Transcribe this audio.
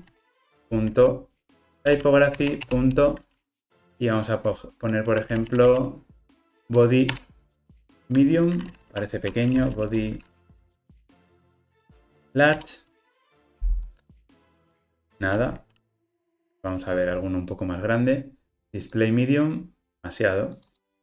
typography. Y vamos a poner, por ejemplo, body medium, parece pequeño, body large, nada. Vamos a ver alguno un poco más grande, display medium, demasiado.